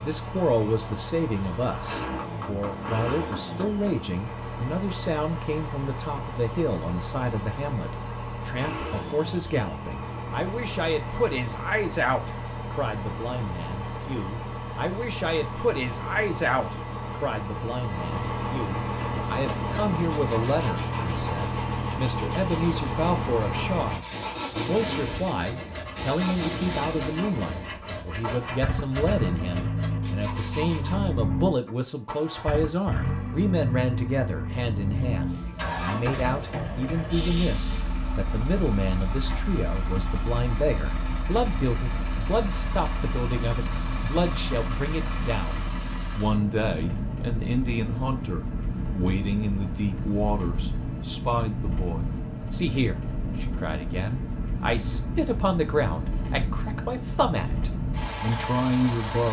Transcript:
This quarrel was the saving of us, for while it was still raging, another sound came from the top of the hill on the side of the hamlet. Tramp of horses galloping. "I wish I had put his eyes out!" cried the blind man, Hugh. "I wish I had put his eyes out!" cried the blind man, Hugh. "I have come here with a letter," he said. "Mr. Ebenezer Balfour of Shaw's." A voice replied, telling him to keep out of the moonlight, or he would get some lead in him, and at the same time a bullet whistled close by his arm. 3 men ran together, hand in hand, and I made out, even through the mist, that the middle man of this trio was the blind beggar. "Blood built it, blood stopped the building of it, blood shall bring it down." One day, an Indian hunter, wading in the deep waters, spied the boy. "See here," she cried again, "I spit upon the ground and crack my thumb at it." "And trying your bow